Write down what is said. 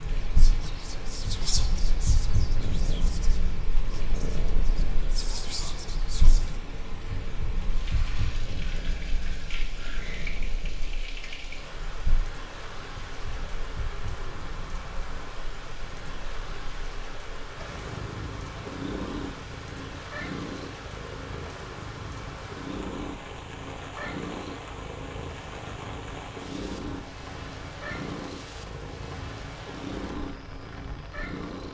(no speech)